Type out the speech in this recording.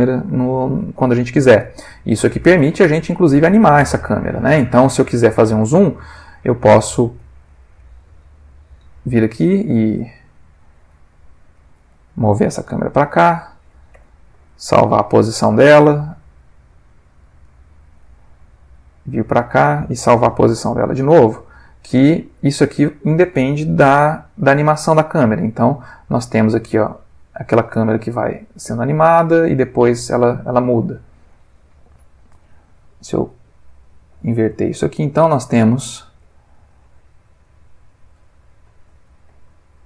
quando a gente quiser. Isso aqui permite a gente, inclusive, animar essa câmera, né? Então, se eu quiser fazer um zoom, eu posso vir aqui e mover essa câmera para cá, salvar a posição dela, vir para cá e salvar a posição dela de novo, que isso aqui independe da animação da câmera. Então, nós temos aqui, ó, aquela câmera que vai sendo animada e depois ela muda. Se eu inverter isso aqui, então nós temos